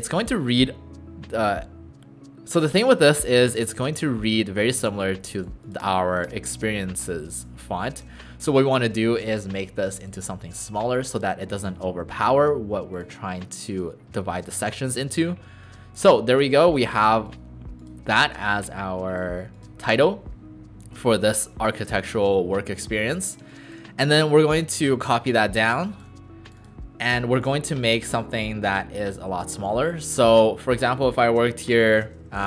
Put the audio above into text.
It's going to read, so the thing with this is it's going to read very similar to our experiences font. So what we want to do is make this into something smaller so that it doesn't overpower what we're trying to divide the sections into. So there we go. We have that as our title for this architectural work experience. And then we're going to copy that down and we're going to make something that is a lot smaller. So for example, if I worked here,